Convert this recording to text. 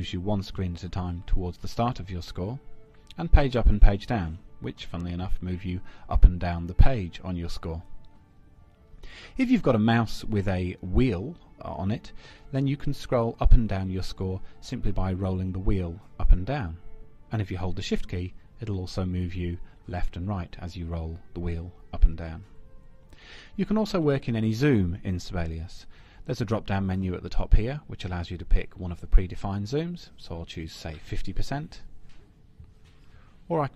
you one screen at a time towards the start of your score, and page up and page down, which funnily enough move you up and down the page on your score. If you've got a mouse with a wheel on it, then you can scroll up and down your score simply by rolling the wheel up and down, and if you hold the Shift key, it'll also move you left and right as you roll the wheel up and down. You can also work in any zoom in Sibelius. There's a drop-down menu at the top here which allows you to pick one of the predefined zooms, so I'll choose say 50%, or I